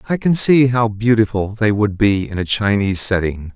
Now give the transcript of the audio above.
I can see how beautiful they would be in a Chinese setting.